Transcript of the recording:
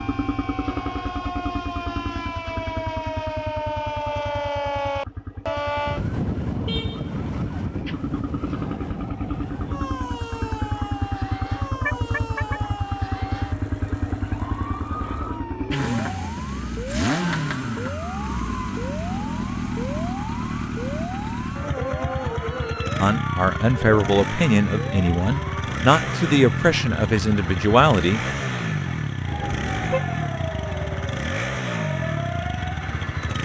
our unfavorable opinion of anyone, not to the oppression of his individuality,